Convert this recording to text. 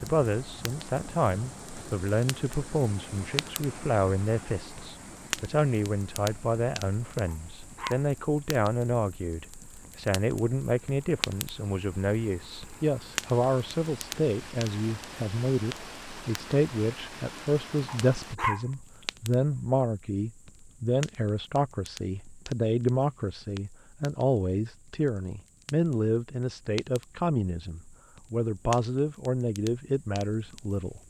The brothers, since that time, have learned to perform some tricks with flour in their fists, but only when tied by their own friends. Then they cooled down and argued, saying it wouldn't make any difference and was of no use. Yes, of our civil state, as you have noted, a state which at first was despotism, then monarchy, then aristocracy, today democracy, and always tyranny. Men lived in a state of communism. Whether positive or negative, it matters little.